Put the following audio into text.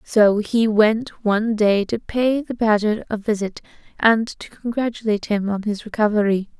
So he went one day to pay the Badger a visit and to congratulate him on his recovery.